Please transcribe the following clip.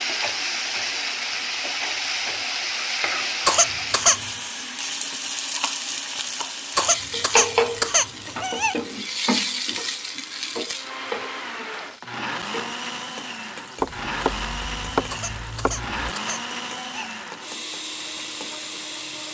(no speech)